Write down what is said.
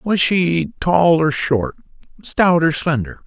Was she tall or short, stout or slender?